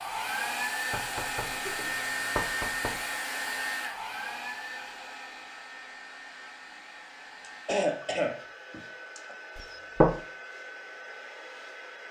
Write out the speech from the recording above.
(no speech)